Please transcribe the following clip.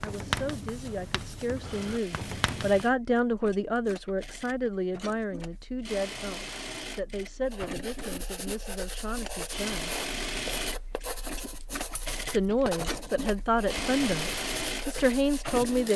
I was so dizzy I could scarcely move, but I got down to where the others were excitedly admiring the 2 dead elk that they said were the victims of Mrs. O'Shaughnessy's gun. The noise, but had thought it thunder. Mr. Haynes told me that